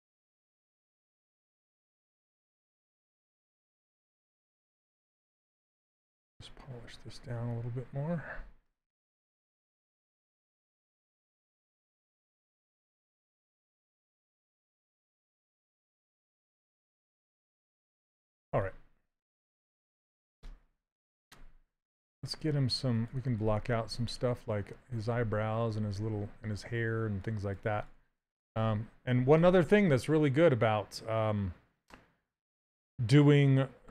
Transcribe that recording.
Just polish this down a little bit more. All right. Let's get him some, we can block out some stuff like his eyebrows and his hair and things like that. And one other thing that's really good about doing